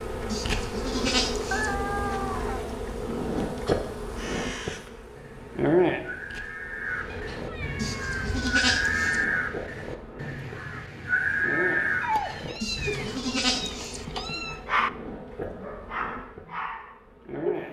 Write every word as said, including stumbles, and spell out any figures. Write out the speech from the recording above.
All right. All right.